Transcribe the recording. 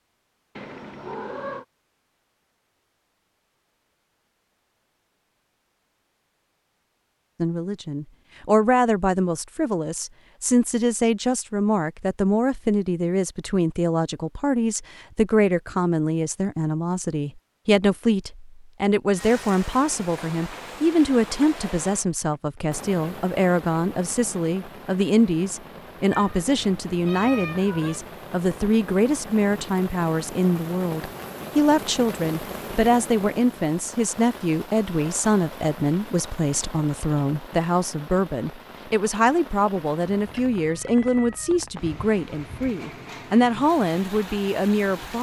and religion, or rather by the most frivolous, since it is a just remark that the more affinity there is between theological parties, the greater commonly is their animosity. He had no fleet, and it was therefore impossible for him even to attempt to possess himself of Castile, of Aragon, of Sicily, of the Indies, in opposition to the united navies of the three greatest maritime powers in the world. He left children, but as they were infants, his nephew, Edwy, son of Edmund, was placed on the throne, the House of Bourbon. It was highly probable that in a few years England would cease to be great and free, and that Holland would be a mere